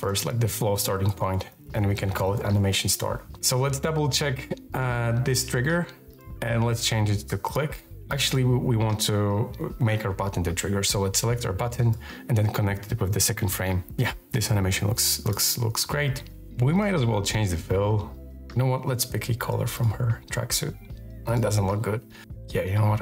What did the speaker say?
first, like the flow starting point, and we can call it animation start. So let's double check this trigger and let's change it to click. Actually, we want to make our button the trigger. So let's select our button and then connect it with the second frame. Yeah, this animation looks great. We might as well change the fill. You know what? Let's pick a color from her tracksuit. It doesn't look good. Yeah, you know what?